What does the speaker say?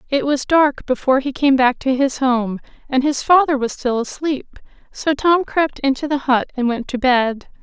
It was dark before he came back to his home, and his father was still asleep, so Tom crept into the hut and went to bed.